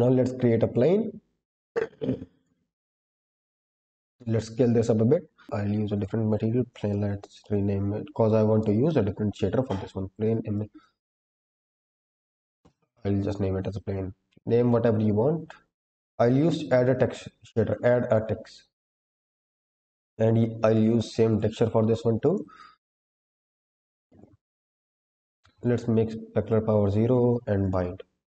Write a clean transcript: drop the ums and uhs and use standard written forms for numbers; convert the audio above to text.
Now let's create a plane. Let's scale this up a bit. I'll use a different material plane. Let's rename it because I want to use a different shader for this one. Plane image. I'll just name it as a plane. Name whatever you want. I'll use add a text shader, add a text, and I'll use same texture for this one too. Let's make specular power 0 and bind.